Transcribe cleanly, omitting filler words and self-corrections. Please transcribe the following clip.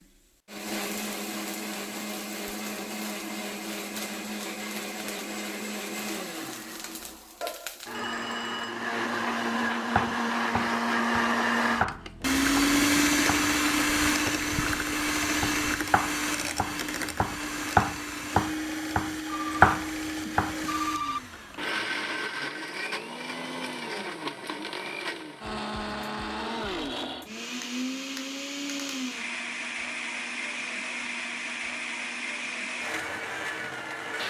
(no speech)